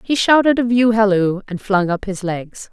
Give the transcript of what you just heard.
He shouted a view hello and flung up his legs.